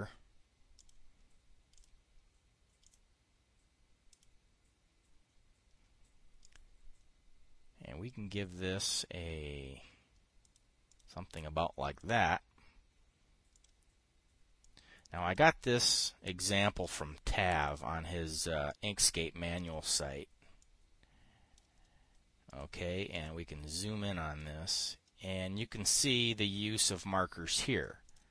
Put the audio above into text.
And we can give this a something about like that. Now I got this example from Tav on his Inkscape manual site. Okay, and we can zoom in on this, and you can see the use of markers here.